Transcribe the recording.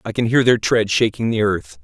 I can hear their tread shaking the earth.